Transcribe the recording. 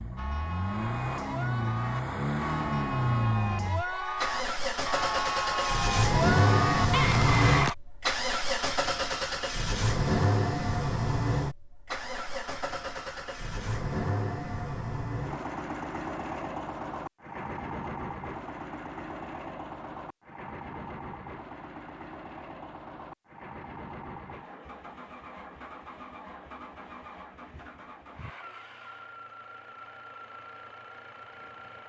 (no speech)